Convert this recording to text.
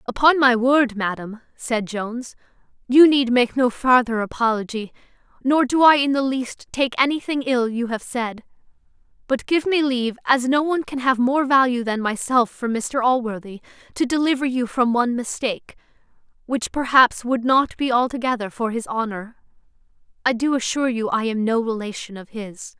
"Upon my word, madam," said Jones, "you need make no farther apology, nor do I in the least take anything ill you have said. But give me leave, as no one can have more value than myself for Mr. Allworthy, to deliver you from one mistake, which perhaps would not be altogether for his honour. I do assure you I am no relation of his."